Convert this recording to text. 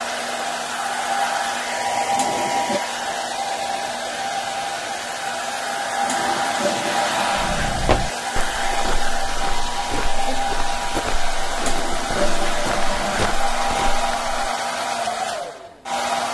(no speech)